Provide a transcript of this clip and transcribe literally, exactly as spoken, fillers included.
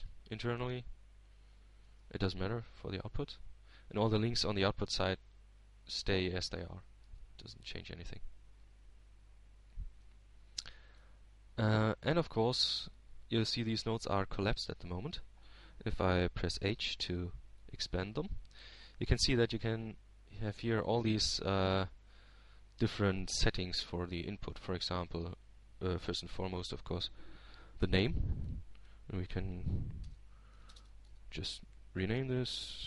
internally. It doesn't matter for the output. And all the links on the output side stay as they are. It doesn't change anything. Uh, and of course, you'll see these nodes are collapsed at the moment. If I press H to expand them, you can see that you can have here all these uh, different settings for the input. For example, uh, first and foremost, of course, the name. And we can just rename this